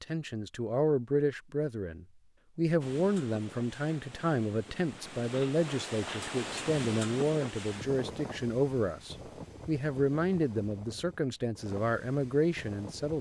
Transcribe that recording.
attentions to our British brethren. We have warned them from time to time of attempts by their legislature to extend an unwarrantable jurisdiction over us. We have reminded them of the circumstances of our emigration and settlement